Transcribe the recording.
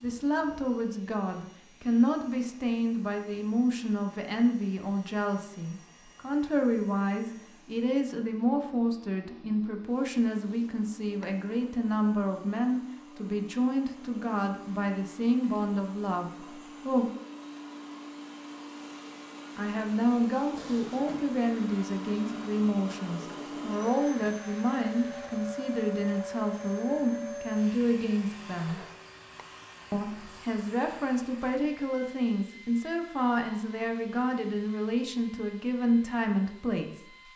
This love towards God cannot be stained by the emotion of envy or jealousy; contrariwise, it is the more fostered, in proportion as we conceive a greater number of men to be joined to God by the same bond of love, who I have now gone through all the remedies against the emotions, or all that the mind, considered in itself alone, can do against them, has reference to particular things, in so far as they are regarded in relation to a given time and place.